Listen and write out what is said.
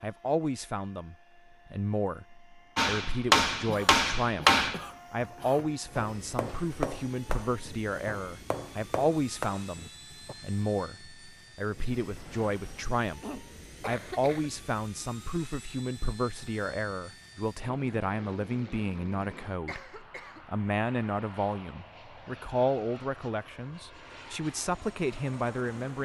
I have always found them, and more. I repeat it with joy, with triumph. I have always found some proof of human perversity or error. I have always found them, and more. I repeat it with joy, with triumph. I have always found some proof of human perversity or error. You will tell me that I am a living being and not a code, a man and not a volume. Recall old recollections? She would supplicate him by the remembrance